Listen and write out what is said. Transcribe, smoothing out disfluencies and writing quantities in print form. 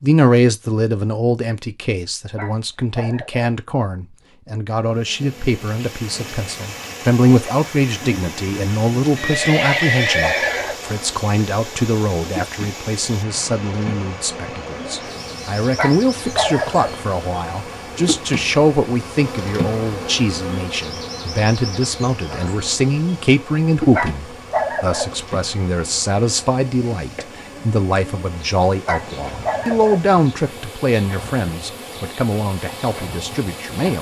Lena raised the lid of an old empty case that had once contained canned corn and got out a sheet of paper and a piece of pencil. Trembling with outraged dignity and no little personal apprehension, Fritz climbed out to the road after replacing his suddenly renewed spectacles. "I reckon we'll fix your clock for a while, just to show what we think of your old cheesy nation." The band had dismounted and were singing, capering, and whooping, thus expressing their satisfied delight in the life of a jolly outlaw. "A low-down trick to play on your friends, but come along to help you distribute your mail."